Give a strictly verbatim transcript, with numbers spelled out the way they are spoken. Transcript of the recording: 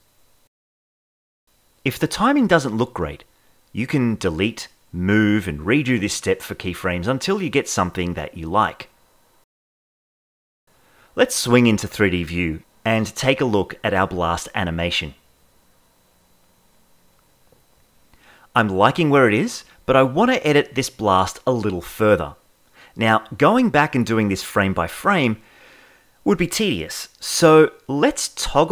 If the timing doesn't look great, you can delete, move, and redo this step for keyframes until you get something that you like. Let's swing into three D View and take a look at our blast animation. I'm liking where it is, but I want to edit this blast a little further. Now, going back and doing this frame by frame would be tedious, so let's toggle